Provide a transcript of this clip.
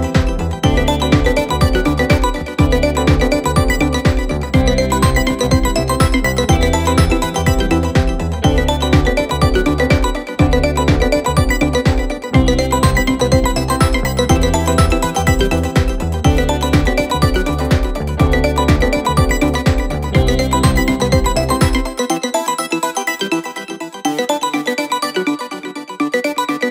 (no speech)